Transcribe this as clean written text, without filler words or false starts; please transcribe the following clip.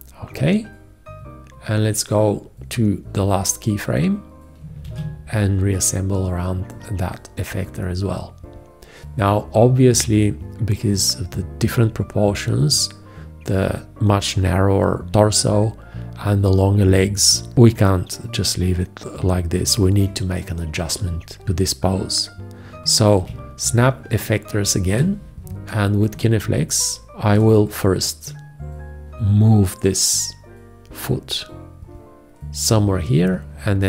Okay, and let's go to the last keyframe and reassemble around that effector as well. Now, obviously, because of the different proportions, the much narrower torso and the longer legs, we can't just leave it like this. We need to make an adjustment to this pose. So snap effectors again, and with Kineflex, I will first move this foot somewhere here, and then